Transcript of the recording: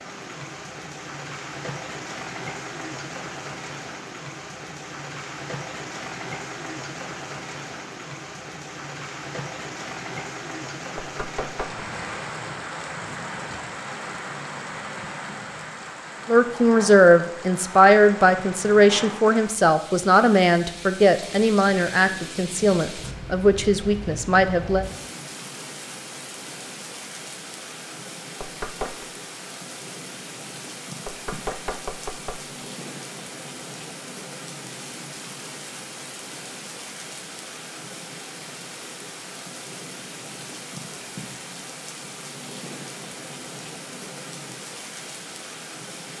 Lurking reserve, inspired by consideration for himself, was not a man to forget any minor act of concealment of which his weakness might have led.